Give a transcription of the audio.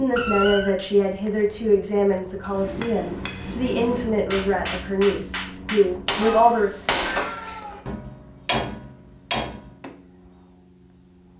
in this manner that she had hitherto examined the Colosseum, to the infinite regret of her niece, who, with all the